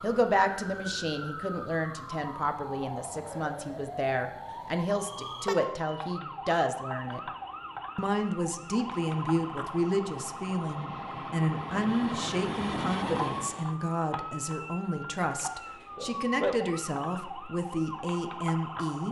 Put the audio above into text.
He'll go back to the machine. He couldn't learn to tend properly in the 6 months he was there, and he'll stick to it till he does learn it. Mind was deeply imbued with religious feeling and an unshaken confidence in God as her only trust. She connected herself with the AME,